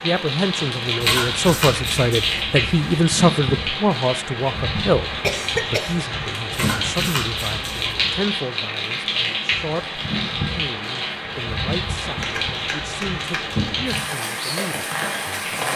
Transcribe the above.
The apprehensions of the lady had so far subsided that he even suffered the poor horse to walk uphill. But these apprehensions were suddenly revived with tenfold violence by a sharp pain in the right side, which seemed to pierce him with the needle.